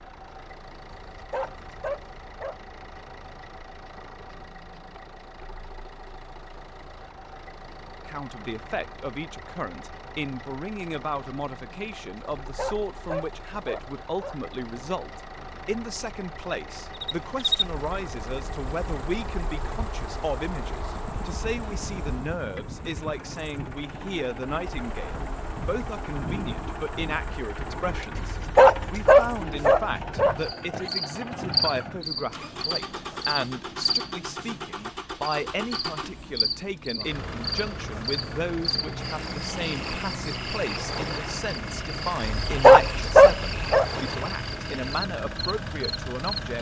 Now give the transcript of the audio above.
Account of the effect of each occurrence in bringing about a modification of the sort from which habit would ultimately result. In the second place, the question arises as to whether we can be conscious of images. To say we see the nerves is like saying we hear the nightingale. Both are convenient but inaccurate expressions. We found, in fact, that it is exhibited by a photographic plate, and, strictly speaking, by any particular taken in conjunction with those which have the same passive place in the sense defined in Lecture 7, to act in a manner appropriate to an object